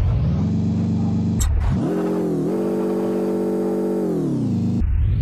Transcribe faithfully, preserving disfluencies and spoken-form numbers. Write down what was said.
(no speech)